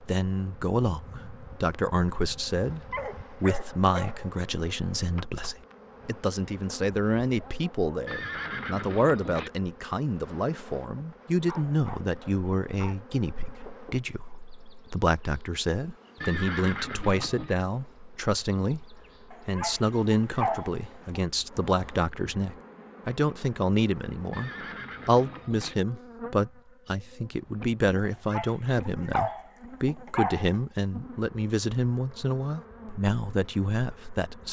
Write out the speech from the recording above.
Then go along, Dr. Arnquist said, with my congratulations and blessing. It doesn't even say there are any people there. Not a word about any kind of life form. You didn't know that you were a guinea pig, did you? The Black Doctor said. Then he blinked twice at Dal, trustingly, and snuggled in comfortably against the Black Doctor's neck. I don't think I'll need him anymore. I'll miss him, but I think it would be better if I don't have him now. Be good to him and let me visit him once in a while. Now that you have that